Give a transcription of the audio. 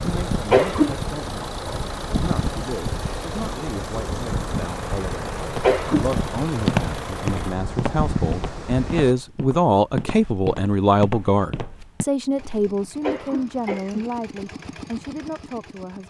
household and is, withal, a capable and reliable guard. Conversation at table soon became general and lively, and she did not talk to her husband.